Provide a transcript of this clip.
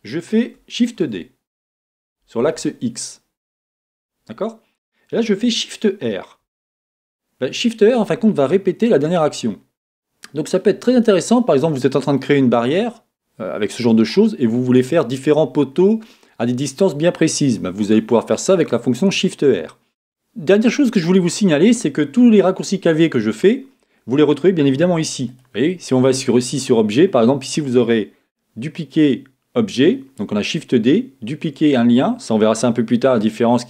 je fais Shift D sur l'axe X. D'accord? Et là, je fais Shift R. Shift R, en fin de compte, va répéter la dernière action. Donc ça peut être très intéressant. Par exemple, vous êtes en train de créer une barrière avec ce genre de choses et vous voulez faire différents poteaux à des distances bien précises. Vous allez pouvoir faire ça avec la fonction Shift R. Dernière chose que je voulais vous signaler, c'est que tous les raccourcis clavier que je fais, vous les retrouvez bien évidemment ici. Vous voyez, si on va ici sur objet, par exemple, ici vous aurez dupliquer objet, donc on a Shift D, dupliquer un lien, ça on verra ça un peu plus tard, la différence